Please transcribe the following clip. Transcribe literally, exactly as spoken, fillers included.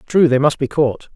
True, they must be caught.